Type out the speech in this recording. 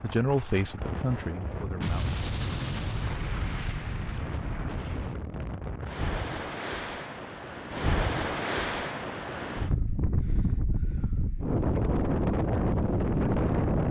The general face of the country, whether mountains,